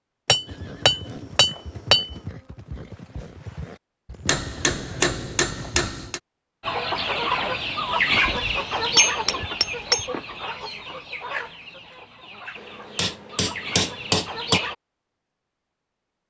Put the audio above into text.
(no speech)